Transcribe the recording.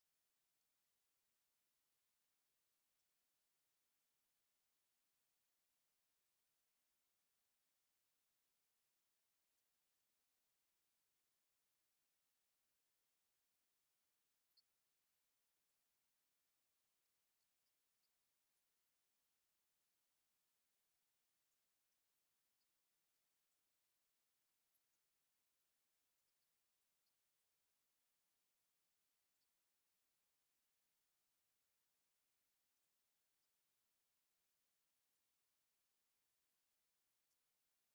(no speech)